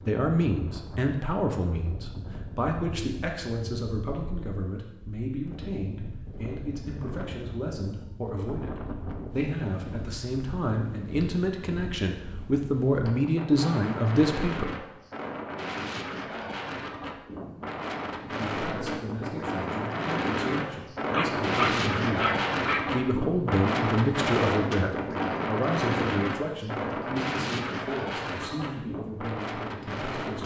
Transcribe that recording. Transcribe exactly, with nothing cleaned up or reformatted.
They are means, and powerful means, by which the excellences of republican government may be retained, and its imperfections lessened or avoided. They have, at the same time, an intimate connection with the more immediate design of this paper. Domestic fortune and insurrection, as objects of view, we behold them in the mixture of regret, arising from the reflection that the easy scenes before us seem to be overwhelmed with the tempestuous